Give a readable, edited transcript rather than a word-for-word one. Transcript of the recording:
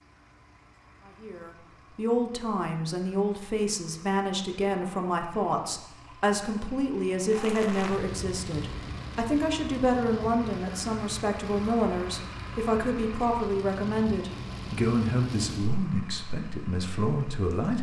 I hear the old times and the old faces vanished again from my thoughts, as completely as if they had never existed. I think I should do better in London at some respectable milliner's, if I could be properly recommended. Go and help this long-expected Miss Flora to alight.